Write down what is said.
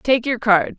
Take your card.